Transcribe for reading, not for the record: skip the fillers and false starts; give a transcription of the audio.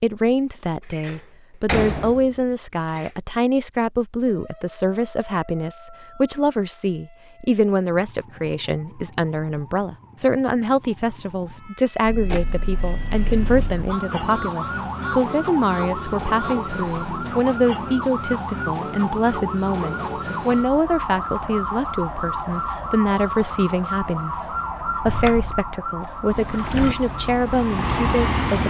It rained that day, but there is always in the sky a tiny scrap of blue at the service of happiness, which lovers see, even when the rest of creation is under an umbrella. Certain unhealthy festivals disaggregate the people and convert them into the populace. Cosette and Marius were passing through one of those egotistical and blessed moments when no other faculty is left to a person than that of receiving happiness. A fairy spectacle, with a confusion of cherubim and cupids,